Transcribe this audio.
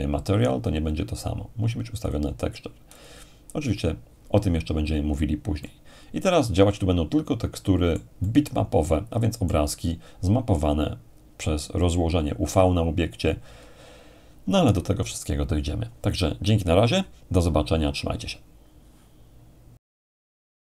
material, to nie będzie to samo. Musi być ustawione texture. Oczywiście o tym jeszcze będziemy mówili później. I teraz działać tu będą tylko tekstury bitmapowe, a więc obrazki zmapowane przez rozłożenie UV na obiekcie. No ale do tego wszystkiego dojdziemy. Także dzięki na razie, do zobaczenia, trzymajcie się.